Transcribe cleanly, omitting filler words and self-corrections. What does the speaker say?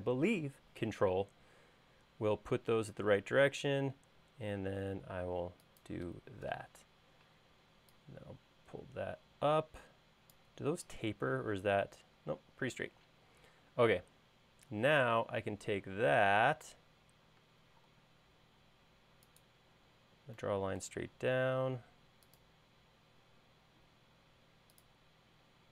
I believe Control will put those at the right direction, and then I will do that. And then I'll pull that up. Do those taper, or is that, nope, pretty straight. Okay, now I can take that, I'll draw a line straight down,